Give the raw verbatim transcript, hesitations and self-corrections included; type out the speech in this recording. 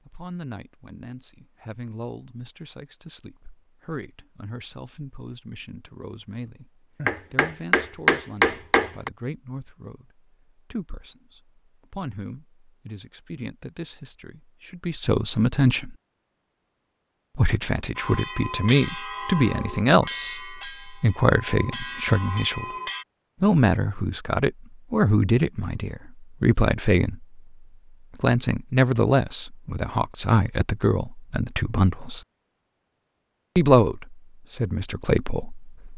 Upon the night when Nancy, having lulled Mister Sikes to sleep, hurried on her self-imposed mission to Rose Maylie, there advanced towards London by the Great North Road two persons, upon whom it is expedient that this history should bestow some attention. "What advantage would it be to me to be anything else?" inquired Fagin, shrugging his shoulders. "No matter who's got it, or who did it, my dear," replied Fagin, glancing nevertheless with a hawk's eye at the girl and the two bundles. "Be blowed," said Mister Claypole,